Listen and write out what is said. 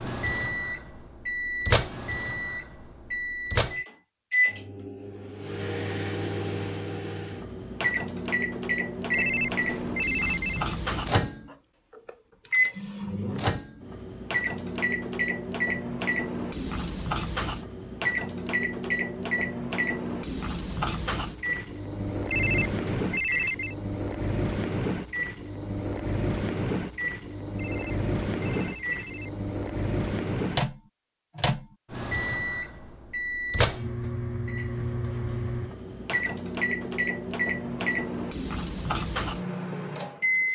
(no speech)